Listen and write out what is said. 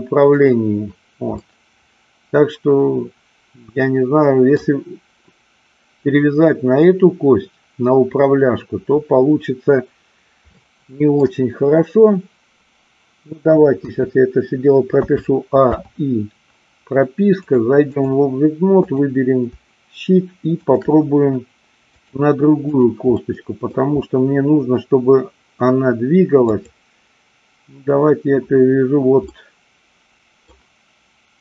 управлении. Вот. Так что, я не знаю, если перевязать на эту кость, на управляшку, то получится не очень хорошо. Ну, давайте сейчас я это все дело пропишу. И прописка. Зайдем в Object Mode, выберем щит и попробуем на другую косточку, потому что мне нужно, чтобы она двигалась. Давайте я перевяжу вот